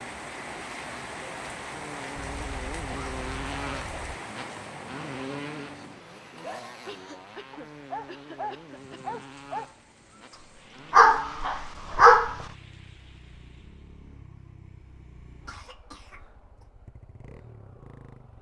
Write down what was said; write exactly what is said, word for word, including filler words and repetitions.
(no speech)